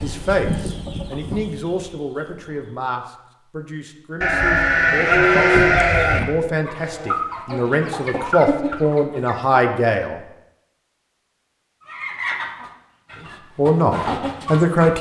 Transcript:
His face, an inexhaustible repertory of masks, produced grimaces more fantastic than the rents of a cloth torn in a high gale. Or not, and the criteria